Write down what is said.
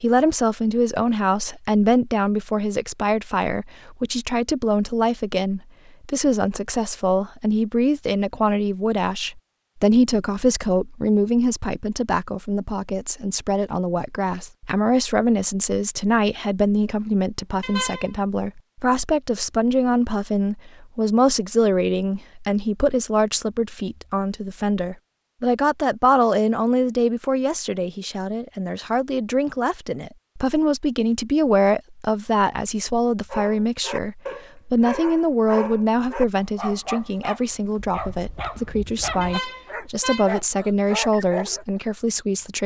He let himself into his own house and bent down before his expired fire, which he tried to blow into life again. This was unsuccessful, and he breathed in a quantity of wood ash. Then he took off his coat, removing his pipe and tobacco from the pockets, and spread it on the wet grass. Amorous reminiscences tonight had been the accompaniment to Puffin's second tumbler. Prospect of sponging on Puffin was most exhilarating, and he put his large slippered feet onto the fender. "But I got that bottle in only the day before yesterday," he shouted, "and there's hardly a drink left in it." Puffin was beginning to be aware of that as he swallowed the fiery mixture, but nothing in the world would now have prevented his drinking every single drop of it. The creature's spine, just above its secondary shoulders, and carefully squeezed the trigger.